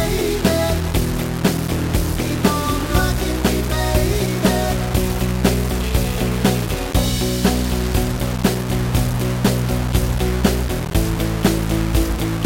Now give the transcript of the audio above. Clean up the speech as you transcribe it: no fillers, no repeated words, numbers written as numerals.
(no speech)